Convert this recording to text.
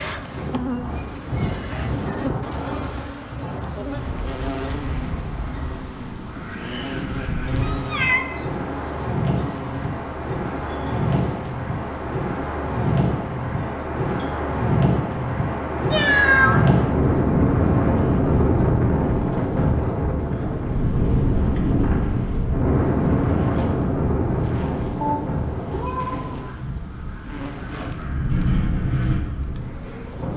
(no speech)